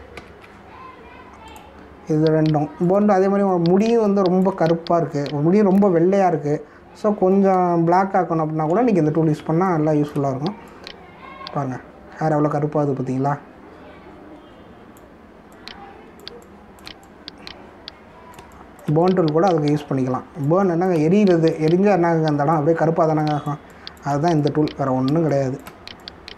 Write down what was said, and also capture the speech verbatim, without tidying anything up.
இது ரெண்டும் இப்போ வந்து அதே மாதிரி முடியும் வந்து ரொம்ப கருப்பாக இருக்குது, முடியும் ரொம்ப வெள்ளையாக இருக்குது. ஸோ கொஞ்சம் பிளாக் ஆக்கணும் அப்படின்னா கூட நீங்கள் இந்த டூல் யூஸ் பண்ணால் நல்லா யூஸ்ஃபுல்லாக இருக்கும். பாருங்கள் ஹேர் எவ்வளோ கருப்பாகுது பார்த்தீங்களா. பேர்ன் டூல் கூட அதுக்கு யூஸ் பண்ணிக்கலாம். பேர்ன் என்னங்க எரியிறது, எரிஞ்சால் என்னங்க அந்த இடம் அப்படியே கருப்பாக தானங்க ஆகும். அதுதான் இந்த டூல், வேறு ஒன்றும் கிடையாது.